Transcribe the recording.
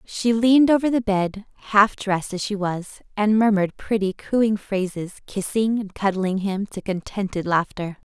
She leaned over the bed, half-dressed as she was, and murmured pretty cooing phrases, kissing and cuddling him to contented laughter.